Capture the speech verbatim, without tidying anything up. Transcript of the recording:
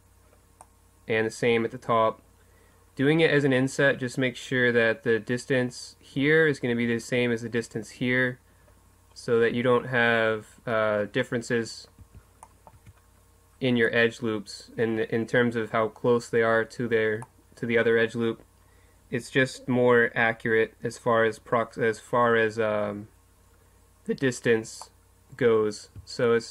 and the same at the top. Doing it as an inset, just make sure that the distance here is going to be the same as the distance here, so that you don't have uh, differences in your edge loops in in terms of how close they are to their to the other edge loop. It's just more accurate as far as prox as far as um, the distance goes. So it's